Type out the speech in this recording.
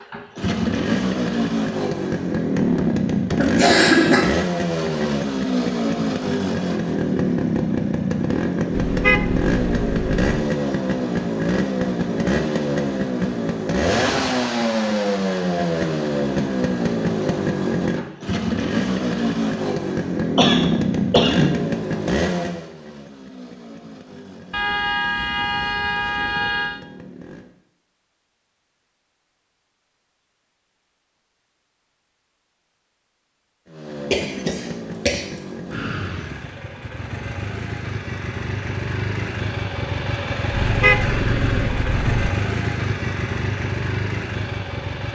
(no speech)